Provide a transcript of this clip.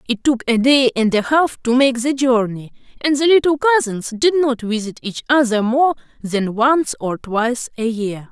It took a day and a half to make the journey, and the little cousins did not visit each other more than once or twice a year.